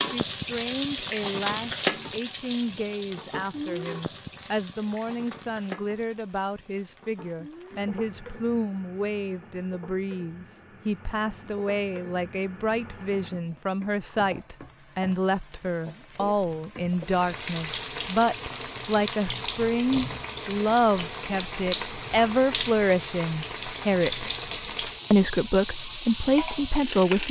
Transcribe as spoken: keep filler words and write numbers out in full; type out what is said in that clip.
She strained a last aching gaze after him as the morning sun glittered about his figure and his plume waved in the breeze. He passed away like a bright vision from her sight and left her all in darkness. But, like a spring, love kept it ever flourishing. Herrick. Manuscript book, and place a pencil with